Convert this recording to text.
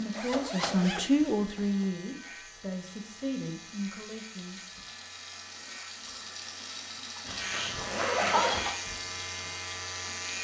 In the course of some 2 or 3 years, they succeeded in collecting